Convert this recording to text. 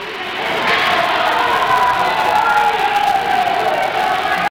(no speech)